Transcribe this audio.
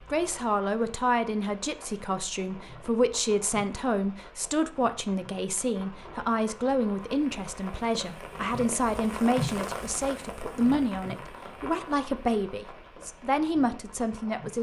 Grace Harlow, attired in her gypsy costume, for which she had sent home, stood watching the gay scene, her eyes glowing with interest and pleasure. I had inside information that it was safe to put the money on it. You act like a baby. Then he muttered something that was